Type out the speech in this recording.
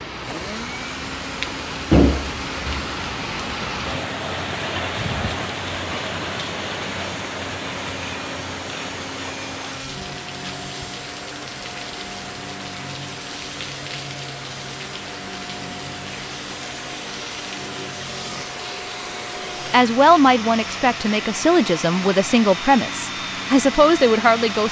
As well might one expect to make a syllogism with a single premise. I suppose they would hardly go